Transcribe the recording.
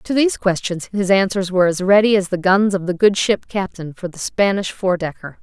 To these questions his answers were as ready as the guns of the good ship captain for the Spanish four-decker.